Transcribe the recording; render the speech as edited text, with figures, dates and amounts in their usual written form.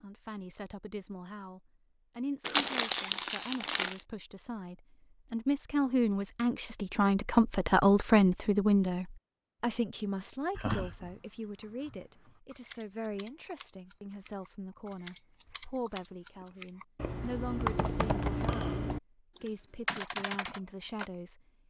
Aunt Fanny set up a dismal howl. An instant later her honesty was pushed aside, and Miss Calhoun was anxiously trying to comfort her old friend through the window. "I think you must like Adolfo if you were to read it. It is so very interesting," herself from the corner. Poor Beverly Calhoun, no longer a disdainful heroine, gazed piteously out into the shadows,